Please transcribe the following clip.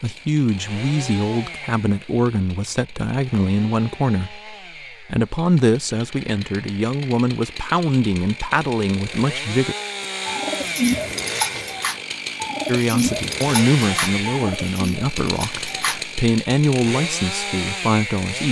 A huge, wheezy old cabinet organ was set diagonally in one corner, and upon this, as we entered, a young woman was pounding and paddling with much vigor. Curiosity, more numerous on the lower than on the upper rock, pay an annual license fee of $5 each.